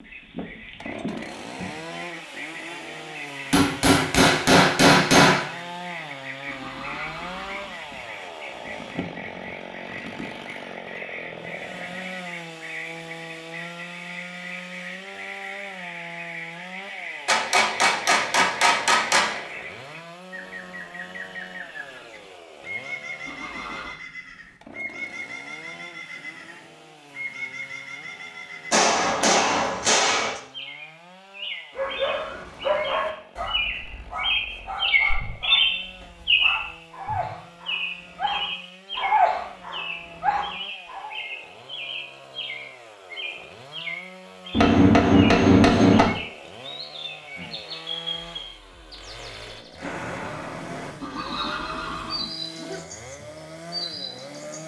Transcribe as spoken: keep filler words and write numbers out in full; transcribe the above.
(no speech)